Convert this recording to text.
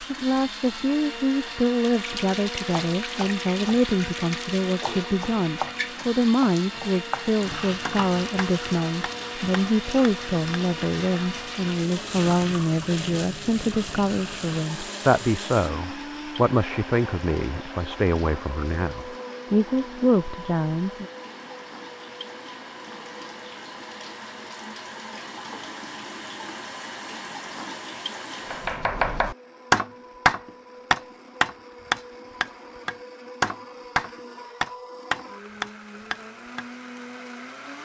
At last, the few who still lived gathered together and held a meeting to consider what should be done, for their minds were filled with sorrow and dismay. Then he poised on level wings and looked around in every direction to discover if she went. "If that be so, what must she think of me if I stay away from her now?" He just looked down.